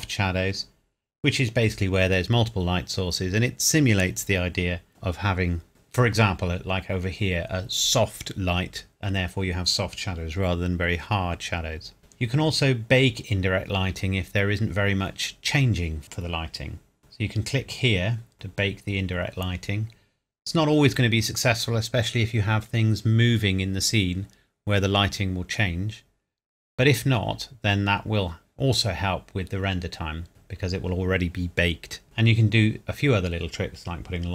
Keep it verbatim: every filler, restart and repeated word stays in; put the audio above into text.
shadows, which is basically where there's multiple light sources, and it simulates the idea of having, for example, like over here, a soft light, and therefore you have soft shadows rather than very hard shadows. You can also bake indirect lighting if there isn't very much changing for the lighting. So you can click here to bake the indirect lighting. It's not always going to be successful, especially if you have things moving in the scene where the lighting will change. But if not, then that will also help with the render time, because it will already be baked. And you can do a few other little tricks like putting